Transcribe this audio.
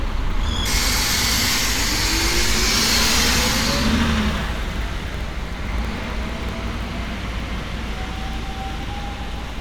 (no speech)